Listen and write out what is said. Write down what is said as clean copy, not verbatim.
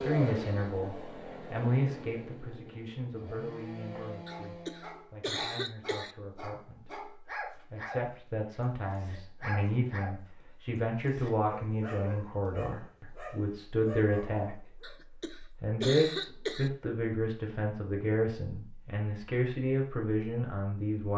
During this interval, Emily escaped the persecutions of Bertolini and Bertoluzzi by confining herself to her apartment, except that sometimes, in an evening, she ventured to walk in the adjoining corridor, and withstood their attack; and this, with the vigorous defence of the garrison, and the scarcity of provision on these